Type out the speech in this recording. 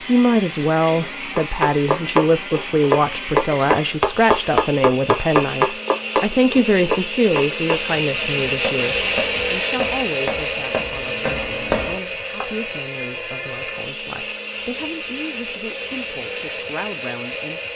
"You might as well," said Patty, and she listlessly watched Priscilla as she scratched out the name with a penknife. "I thank you very sincerely for your kindness to me this year. I shall always look back upon our friendship as one of the happiest memories of my college life." They have an irresistible impulse to crowd round and